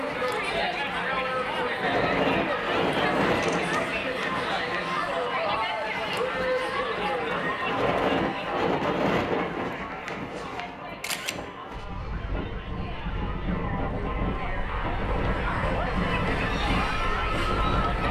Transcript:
(no speech)